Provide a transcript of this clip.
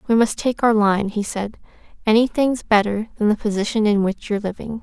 "We must take our line," he said. "Anything's better than the position in which you're living."